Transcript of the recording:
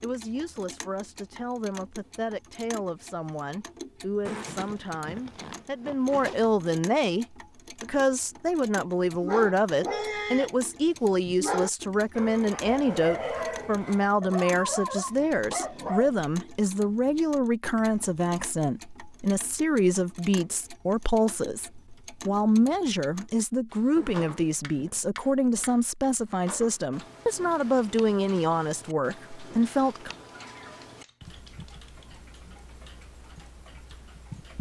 It was useless for us to tell them a pathetic tale of someone who at some time had been more ill than they, because they would not believe a word of it, and it was equally useless to recommend an antidote for mal de mer such as theirs. Rhythm is the regular recurrence of accent in a series of beats or pulses, while measure is the grouping of these beats according to some specified system. It is not above doing any honest work, and felt